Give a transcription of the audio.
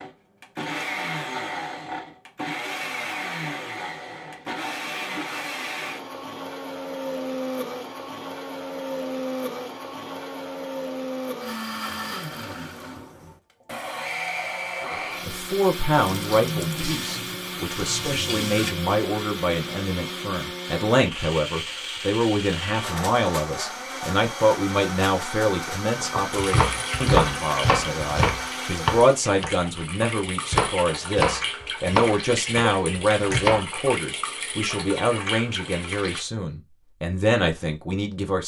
A 4-pound rifle piece, which was specially made to my order by an eminent firm. At length, however, they were within half a mile of us, and I thought we might now fairly commence operation. "Gun, Bob," said I. "His broadside guns would never reach so far as this, and though we're just now in rather warm quarters, we shall be out of range again very soon. And then, I think, we need give ourselves